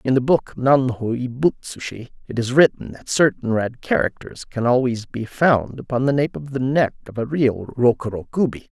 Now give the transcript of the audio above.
In the book Nanhō Ibutsushi, it is written that certain red characters can always be found upon the nape of the neck of a real Rokuro Kubi.